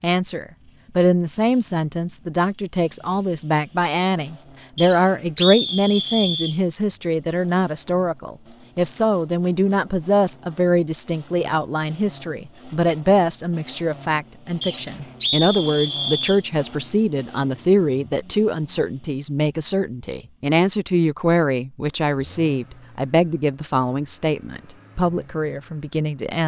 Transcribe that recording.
Answer. But in the same sentence, the doctor takes all this back by adding, there are a great many things in his history that are not historical. If so, then we do not possess a very distinctly outlined history, but at best a mixture of fact and fiction. In other words, the Church has proceeded on the theory that two uncertainties make a certainty. In answer to your query, which I received, I beg to give the following statement. Public career from beginning to end.